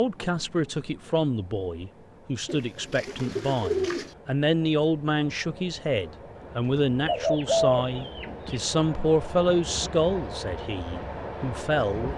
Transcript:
Old Caspar took it from the boy, who stood expectant by, and then the old man shook his head, and with a natural sigh, "'Tis some poor fellow's skull," said he, "who fell